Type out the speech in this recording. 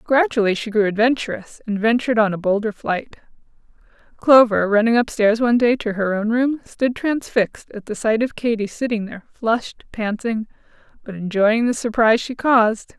Gradually she grew adventurous and ventured on a bolder flight. Clover, running upstairs one day to her own room, stood transfixed at the sight of Katy sitting there, flushed, panting, but enjoying the surprise she caused.